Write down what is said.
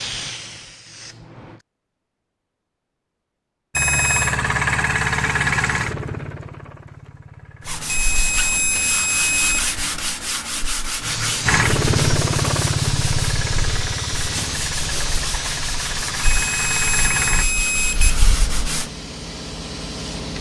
(no speech)